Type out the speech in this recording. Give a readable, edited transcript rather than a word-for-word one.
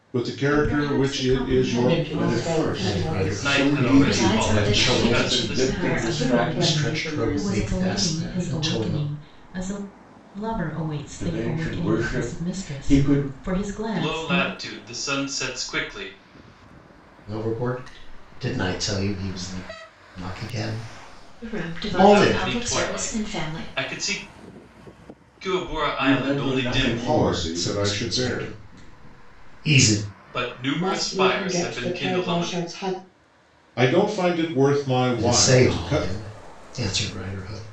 But the character which it is your as a lover awaits the awakening of his mistress. For his glance. Low latitude, the sun sets quickly. Overboard? Didn't I tell you he was the Mock again? The room devoted to public service and family. I could see Kuwabura Island only dim policy that I should bear. Easy. But numerous fires have been kindled on it. I don't find it worth my while to cut. Answered Riderhood.